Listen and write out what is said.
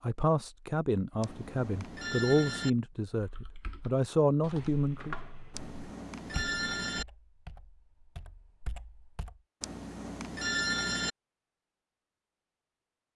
I passed cabin after cabin, but all seemed deserted, and I saw not a human creature.